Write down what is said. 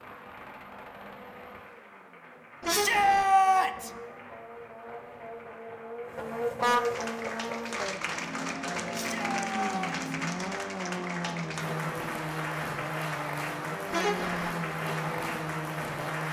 Shit!